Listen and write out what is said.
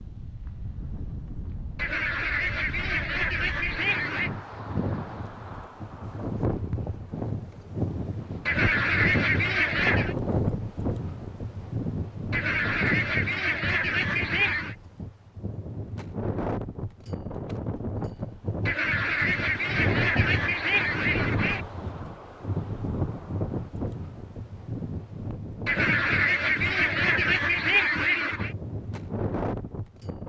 (no speech)